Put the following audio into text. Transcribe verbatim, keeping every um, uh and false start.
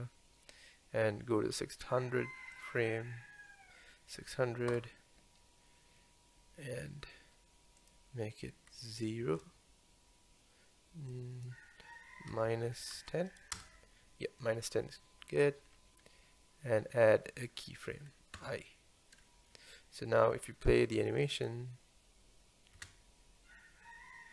and go to six hundred frame, six hundred, and make it zero, mm, minus ten. Yep, minus ten is good, and add a keyframe I. So now if you play the animation,